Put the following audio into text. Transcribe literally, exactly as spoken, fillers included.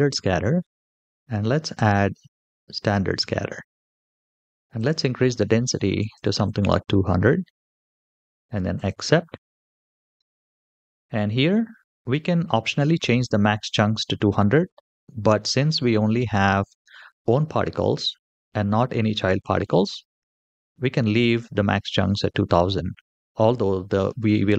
scatter, and let's add standard scatter. And let's increase the density to something like two hundred, and then accept. And here we can optionally change the max chunks to two hundred, but since we only have own particles and not any child particles, we can leave the max chunks at two thousand, although the, we will